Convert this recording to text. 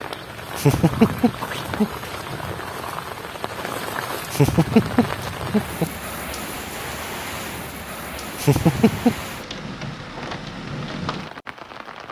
(no speech)